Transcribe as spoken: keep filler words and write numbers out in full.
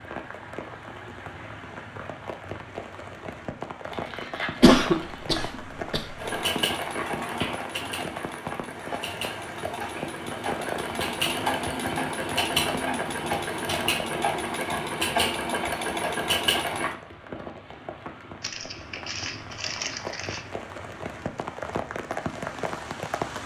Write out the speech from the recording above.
(no speech)